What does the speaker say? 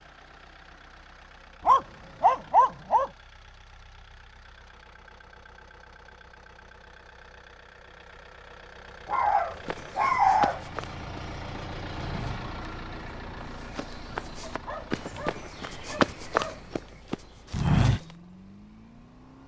(no speech)